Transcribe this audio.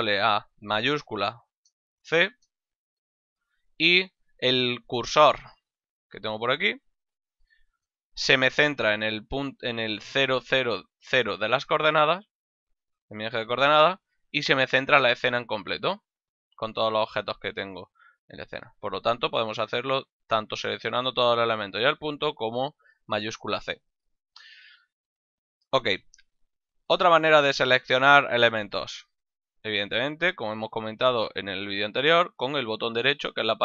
A mayúscula C y el cursor que tengo por aquí se me centra en el 0, 0, 0 de las coordenadas, de mi eje de coordenadas, y se me centra en la escena en completo, con todos los objetos que tengo en la escena. Por lo tanto, podemos hacerlo tanto seleccionando todos los elementos y el punto como mayúscula C. Ok. Otra manera de seleccionar elementos, evidentemente, como hemos comentado en el vídeo anterior, con el botón derecho, que es la